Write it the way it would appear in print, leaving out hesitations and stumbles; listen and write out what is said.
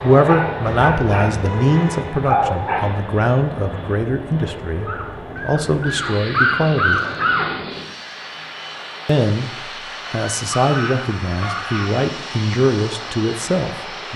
Whoever monopolized the means of production on the ground of greater industry also destroyed equality. Then has society recognized a right injurious to itself,